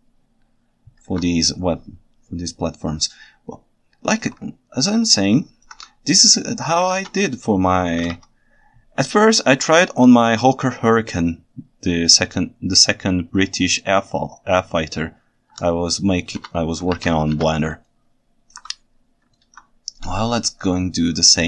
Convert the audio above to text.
for these platforms. Well, like as I'm saying, this is how I did for my. At first, I tried on my Hawker Hurricane, the second British airfighter. I was working on Blender. Well, let's go and do the same.